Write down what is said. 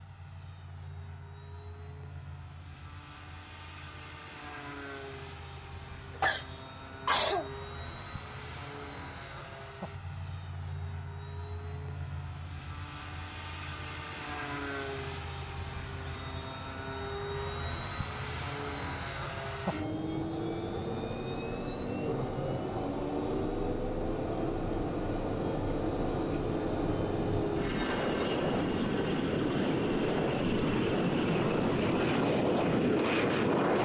(no speech)